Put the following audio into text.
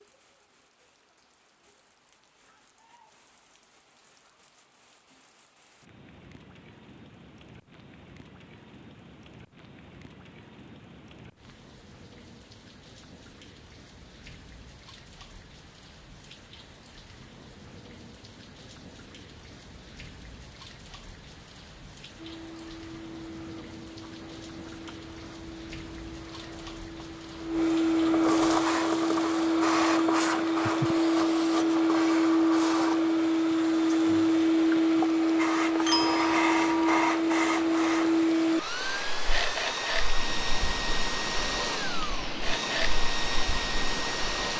(no speech)